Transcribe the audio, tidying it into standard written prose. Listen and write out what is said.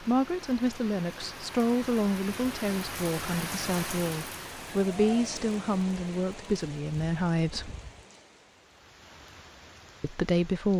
Margaret and Mr. Lennox strolled along the little terraced walk under the south wall, where the bees still hummed and worked busily in their hives. The day before.